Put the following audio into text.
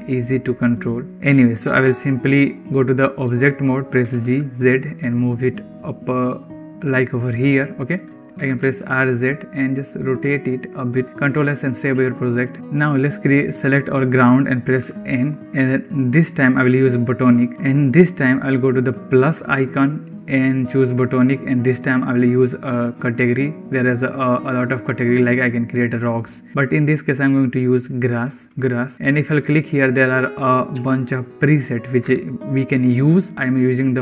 easy to control. Anyway, so I will simply go to the object mode, press Z and move it up like over here. Okay, I can press RZ and just rotate it a bit. Ctrl S and save your project. Now let's select our ground and press N, and this time I will use Botonic, and this time I will go to the plus icon and choose Botonic, and this time I will use a category. There is a lot of category, like I can create rocks, but in this case I'm going to use grass. And if I click here, there are a bunch of presets which we can use. I'm using the